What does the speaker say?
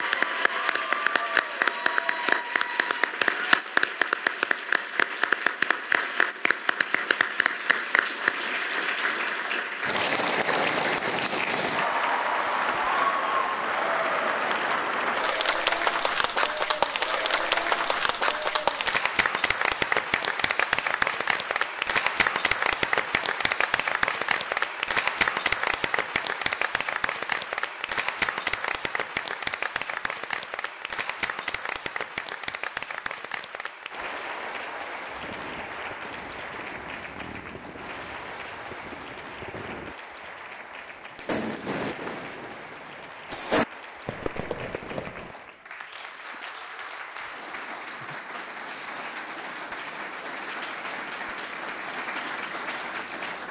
(no speech)